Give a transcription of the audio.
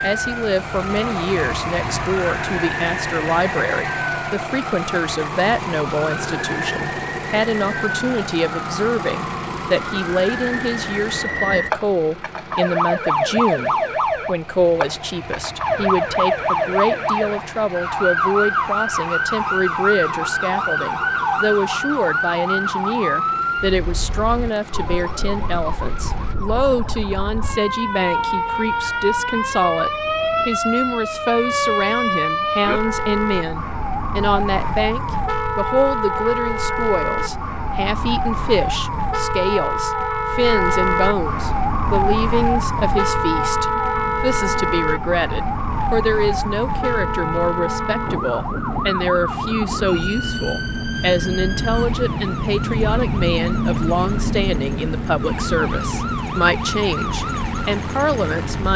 As he lived for many years next door to the Astor Library, the frequenters of that noble institution had an opportunity of observing that he laid in his year's supply of coal in the month of June, when coal is cheapest. He would take a great deal of trouble to avoid crossing a temporary bridge or scaffolding, though assured by an engineer that it was strong enough to bear 10 elephants. Lo, to yon sedgy bank he creeps disconsolate. His numerous foes surround him, hounds and men, and on that bank behold the glittering spoils, half-eaten fish, scales, fins and bones, the leavings of his feast. This is to be regretted, for there is no character more respectable, and there are few so useful, as an intelligent and patriotic man of long standing in the public service. Might change, and parliaments might